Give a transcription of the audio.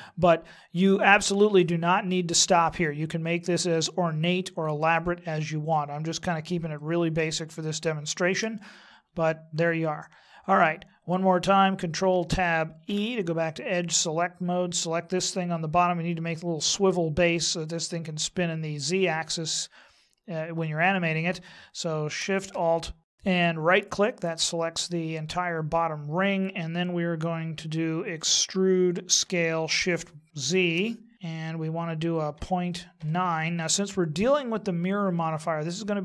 But you absolutely do not need to stop here. You can make this as ornate or elaborate as you want. I'm just kind of keeping it really basic for this demonstration, but there you are. All right, one more time, Control-Tab-E to go back to Edge Select Mode. Select this thing on the bottom. You need to make a little swivel base so this thing can spin in the Z-axis when you're animating it. So Shift-Alt and right-click. That selects the entire bottom ring. And then we are going to do Extrude Scale Shift-Z. And we want to do a 0.9. Now, since we're dealing with the mirror modifier, this is going to